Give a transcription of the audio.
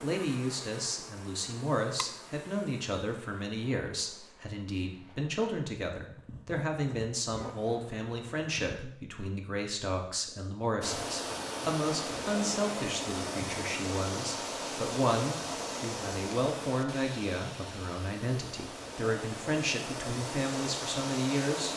Lady Eustace and Lucy Morris had known each other for many years, had indeed been children together, there having been some old family friendship between the Greystocks and the Morrises. A most unselfish little creature she was, but one who had a well-formed idea of her own identity. There had been friendship between the families for so many years,